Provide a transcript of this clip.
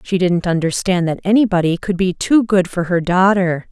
She didn't understand that anybody could be too good for her daughter.